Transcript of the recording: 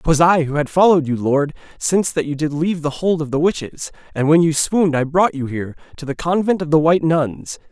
'Twas I who had followed you, Lord, since that you did leave the hold of the witches, and when you swooned I brought you here, to the convent of the White Nuns.